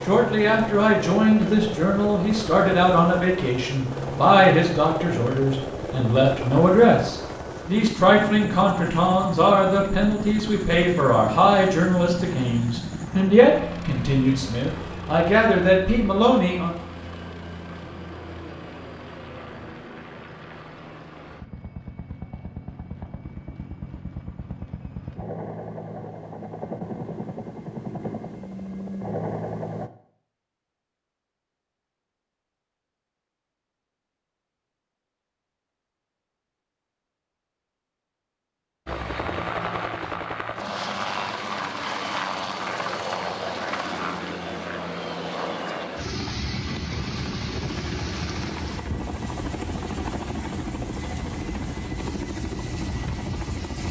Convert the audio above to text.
Shortly after I joined this journal, he started out on a vacation by his doctor's orders and left no address. These trifling contretemps are the penalties we pay for our high journalistic aims. And yet, continued Smith, I gather that Pete Maloney...